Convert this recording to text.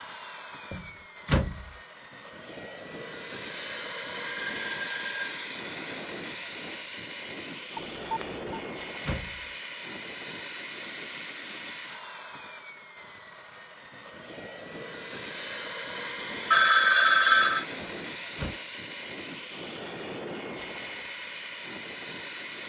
(no speech)